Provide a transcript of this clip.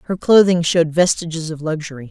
Her clothing showed vestiges of luxury.